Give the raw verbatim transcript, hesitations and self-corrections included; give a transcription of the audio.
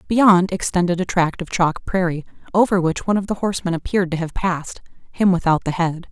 Beyond extended a tract of chalk prairie, over which one of the horsemen appeared to have passed, him without the head.